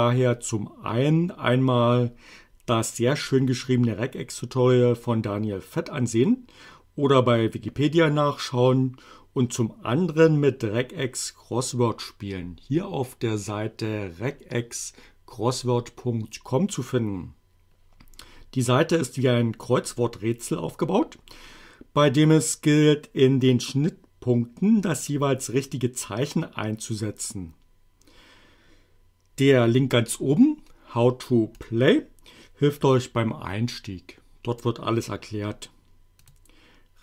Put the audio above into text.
Daher zum einen einmal das sehr schön geschriebene Regex-Tutorial von Daniel Fett ansehen oder bei Wikipedia nachschauen und zum anderen mit Regex Crossword spielen. Hier auf der Seite regexcrossword.com zu finden. Die Seite ist wie ein Kreuzworträtsel aufgebaut, bei dem es gilt, in den Schnittpunkten das jeweils richtige Zeichen einzusetzen. Der Link ganz oben, How to Play, hilft euch beim Einstieg. Dort wird alles erklärt.